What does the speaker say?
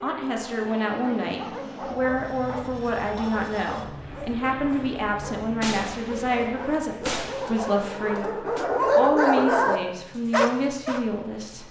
Aunt Hester went out one night, where or for what I do not know, and happened to be absent when my master desired her presence, was left free. All remained slaves, from the youngest to the oldest.